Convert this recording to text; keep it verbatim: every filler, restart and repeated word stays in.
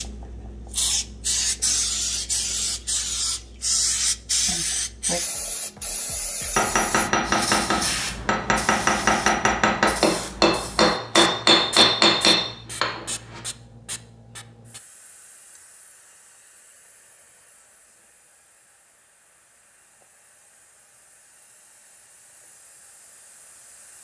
(no speech)